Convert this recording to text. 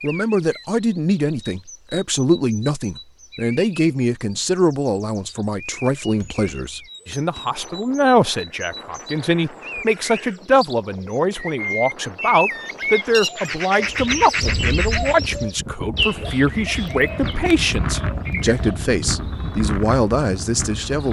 Remember that I didn't need anything, absolutely nothing, and they gave me a considerable allowance for my trifling pleasures. He's in the hospital now, said Jack Hopkins, and he makes such a devil of a noise when he walks about that they're obliged to muffle him in a watchman's coat for fear he should wake the patients. Dejected face, these wild eyes, this disheveled